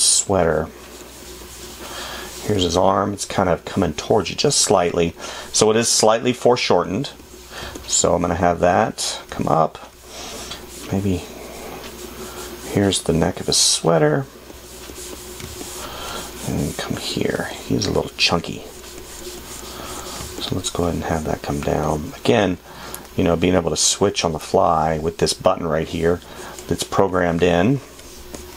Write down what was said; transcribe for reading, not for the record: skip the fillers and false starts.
sweater. Here's his arm. It's kind of coming towards you just slightly. So it is slightly foreshortened. So I'm going to have that come up. Maybe here's the neck of his sweater. And come here. He's a little chunky. So let's go ahead and have that come down. Again, you know, being able to switch on the fly with this button right here that's programmed in.